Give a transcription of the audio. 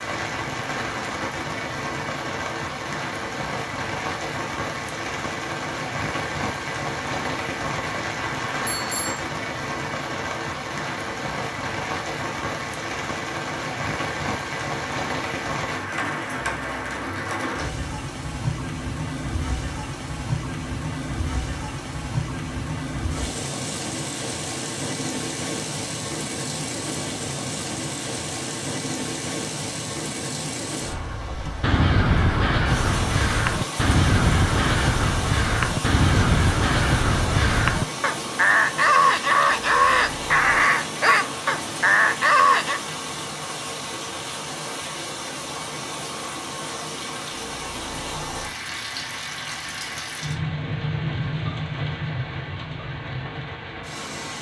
(no speech)